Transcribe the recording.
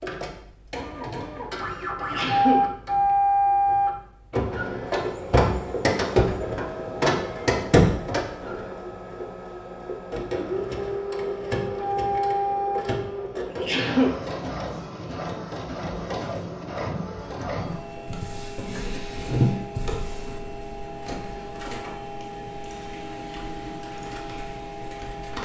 (no speech)